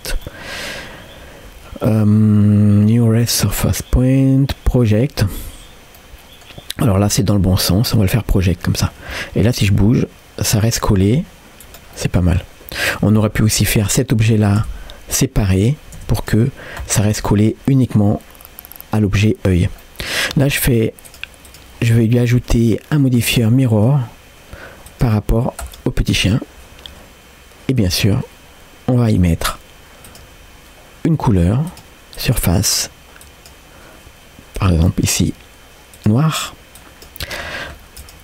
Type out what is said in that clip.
New Race Surface Point, Project. Alors là c'est dans le bon sens, on va le faire Project comme ça. Et là si je bouge, ça reste collé, c'est pas mal. On aurait pu aussi faire cet objet là séparé pour que ça reste collé uniquement à l'objet œil. Là je vais lui ajouter un modifieur mirror par rapport au petit chien. Et bien sûr, on va y mettre une couleur, surface, par exemple ici, noir.